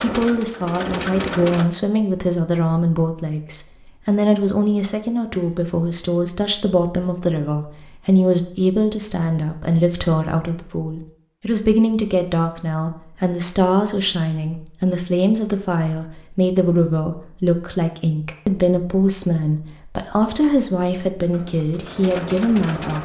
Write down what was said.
He pulled the stall and tried to go on, swimming with his other arm and both legs. And then it was only a second or two before his toes touched the bottom of the river, and he was able to stand up and lift her out of the pool. It was beginning to get dark now, and the stars were shining, and the flames of the fire made the river look like ink. He had been a postman, but after his wife had been killed, he had given that up